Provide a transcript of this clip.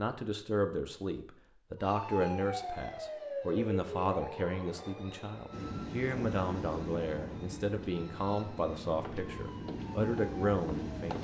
not to disturb their sleep, the doctor and nurse pass, or even the father carrying the sleeping child. Here Madame Danglars, instead of being calmed by the soft picture, uttered a groan and fainted.